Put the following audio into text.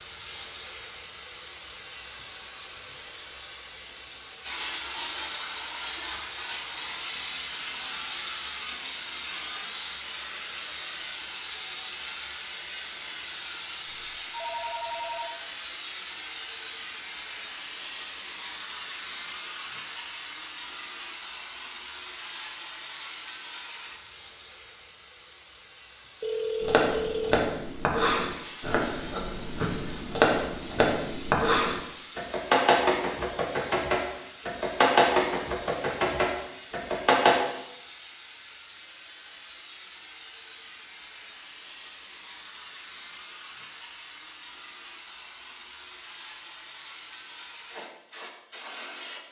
(no speech)